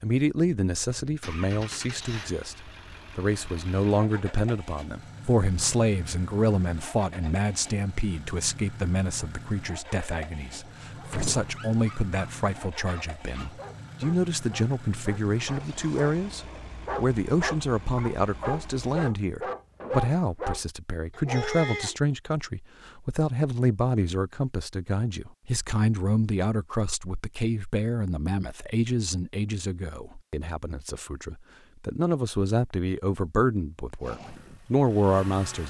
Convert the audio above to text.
Immediately, the necessity for males ceased to exist. The race was no longer dependent upon them. For him, slaves and gorilla men fought in mad stampede to escape the menace of the creature's death agonies. For such only could that frightful charge have been. Do you notice the general configuration of the two areas? Where the oceans are upon the outer crust is land here. But how, persisted Perry, could you travel to strange country without heavenly bodies or a compass to guide you? His kind roamed the outer crust with the cave bear and the mammoth ages and ages ago. Inhabitants of Phutra, that none of us was apt to be overburdened with work, nor were our masters